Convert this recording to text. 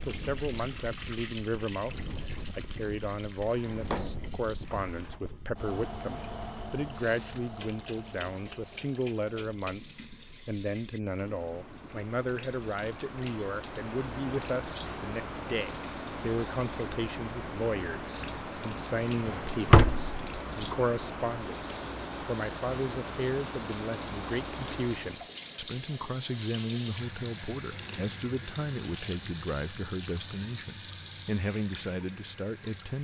For several months after leaving Rivermouth, I carried on a voluminous correspondence with Pepper Whitcomb, but it gradually dwindled down to a single letter a month, and then to none at all. My mother had arrived at New York and would be with us the next day. There were consultations with lawyers, and signing of papers, and correspondence, for my father's affairs had been left in great confusion. Spent in cross-examining the hotel porter as to the time it would take to drive to her destination, and having decided to start at 10